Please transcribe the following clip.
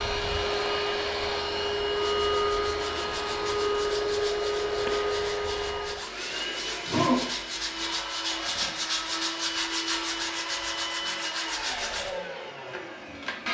(no speech)